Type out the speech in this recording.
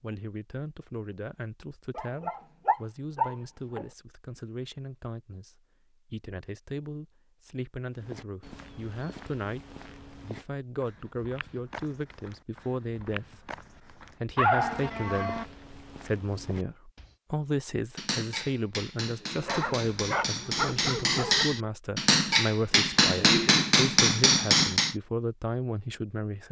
When he returned to Florida, and truth to tell, was used by Mr. Willis with consideration and kindness, eating at his table, sleeping under his roof. You have tonight defied God to carry off your 2 victims before their death, and he has taken them, said Monseigneur. All this is as assailable and as justifiable as the punishment of the schoolmaster, my worthy squire, based on his happiness before the time when he should marry